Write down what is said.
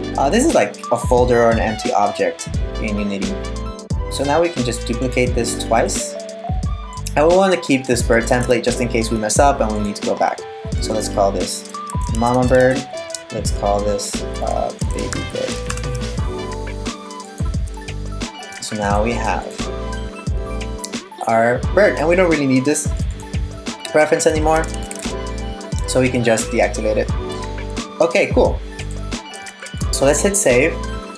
This is like a folder or an empty object in Unity. So now we can just duplicate this twice. And we want to keep this bird template just in case we mess up and we need to go back. So let's call this mama bird. Let's call this baby bird. So now we have our bird, and we don't really need this reference anymore, so we can just deactivate it. Okay, cool. So let's hit save,